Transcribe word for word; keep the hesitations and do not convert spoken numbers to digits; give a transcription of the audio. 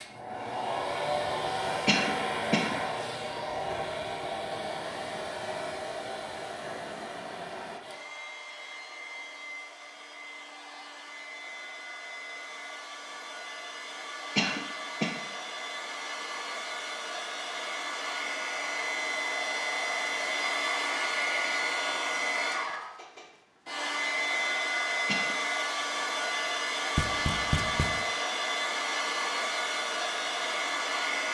(no speech)